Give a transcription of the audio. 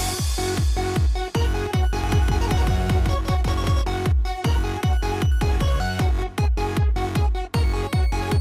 (no speech)